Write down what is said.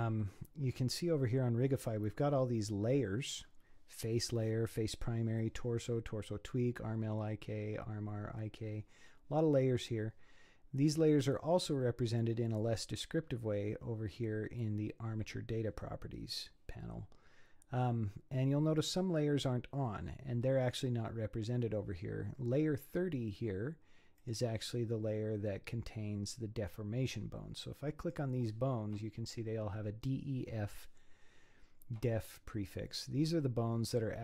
you can see over here on Rigify, we've got all these layers: face layer, face primary, torso, torso tweak, arm LIK, arm RIK, a lot of layers here. These layers are also represented in a less descriptive way over here in the armature data properties panel. And you'll notice some layers aren't on, and they're actually not represented over here. Layer 30 here is actually the layer that contains the deformation bones. So if I click on these bones, you can see they all have a DEF def prefix. These are the bones that are